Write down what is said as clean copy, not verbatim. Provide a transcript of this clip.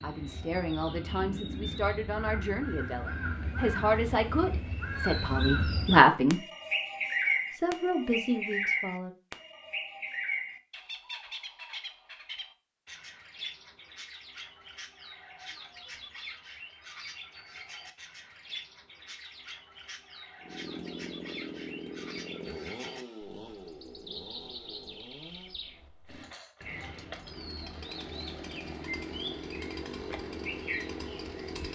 I've been staring all the time since we started on our journey, Adela. As hard as I could, said Polly, laughing. Several busy weeks followed.